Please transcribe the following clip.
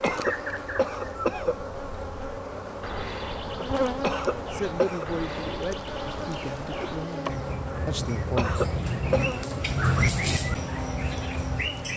Said little boy do what? He can be clean. That's the important thing.